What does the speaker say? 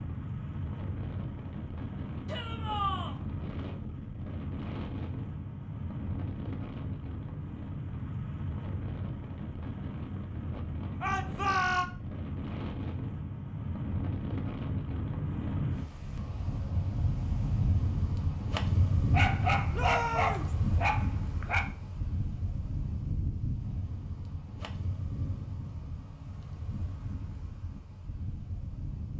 (no speech)